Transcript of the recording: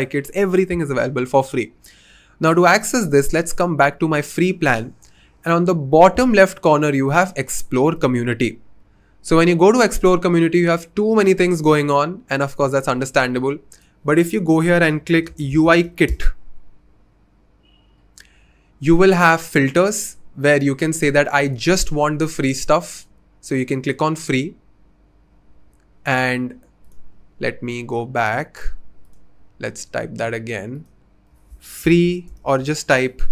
kits, everything is available for free. Now to access this, let's come back to my free plan. And on the bottom left corner, you have Explore Community. So when you go to Explore Community, you have too many things going on. And of course, that's understandable. But if you go here and click UI Kit, you will have filters where you can say that I just want the free stuff. So you can click on free. And let me go back. Let's type that again. Free, or just type